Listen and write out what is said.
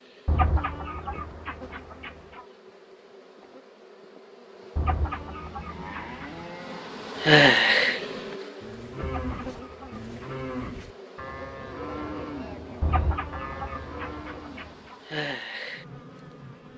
(no speech)